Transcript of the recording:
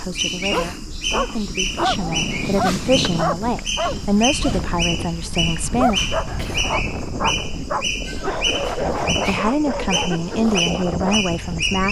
close to the river, thought them to be fishermen that had been fishing in the lake, and most of the pirates understanding Spanish. They had in their company an Indian who had run away from his master.